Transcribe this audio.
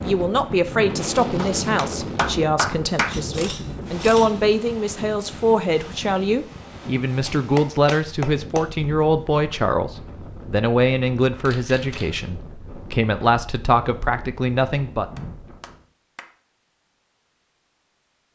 You will not be afraid to stop in this house, she asked contemptuously, and go on bathing Miss Hale's forehead, shall you? Even Mr. Gould's letters to his 14-year-old boy Charles, then away in England for his education, came at last to talk of practically nothing but them.